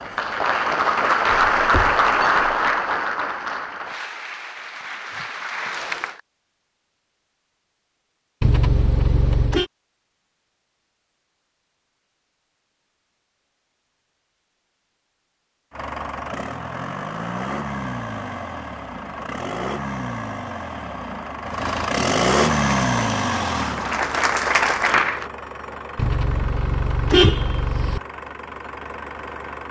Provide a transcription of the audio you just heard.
(no speech)